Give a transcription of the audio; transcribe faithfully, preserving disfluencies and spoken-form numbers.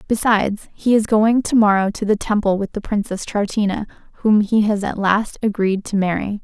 Besides, he is going tomorrow to the temple with the Princess Chartina, whom he has at last agreed to marry.